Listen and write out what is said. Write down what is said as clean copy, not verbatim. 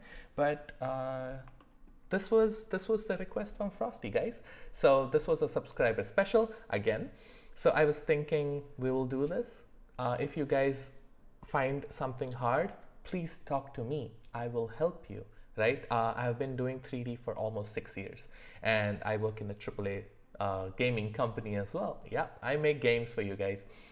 But this was the request from Frosty, guys. So this was a subscriber special again. So I was thinking we will do this. If you guys find something hard, please talk to me. I will help you, right? I've been doing 3D for almost 6 years, and I work in a AAA gaming company as well. Yeah, I make games for you guys.